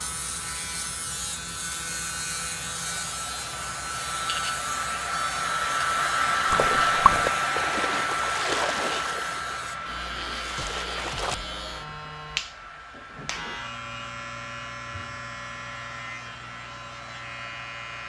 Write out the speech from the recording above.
(no speech)